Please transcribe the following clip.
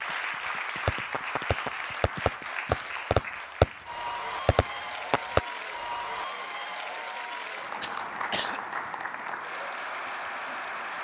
(no speech)